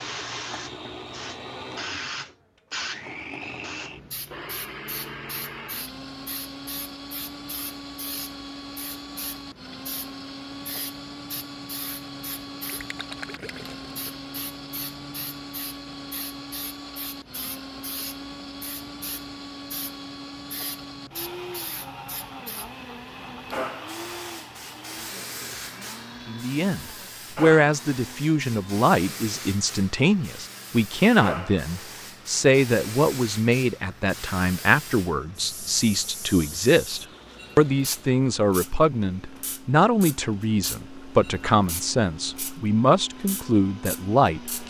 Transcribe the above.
The end. Whereas the diffusion of light is instantaneous. We cannot, then, say that what was made at that time afterwards ceased to exist. For these things are repugnant not only to reason, but to common sense. We must conclude that light